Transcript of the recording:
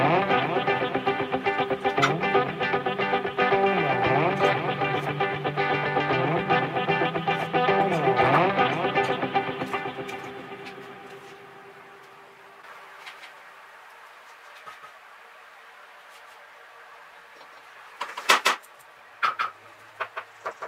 (no speech)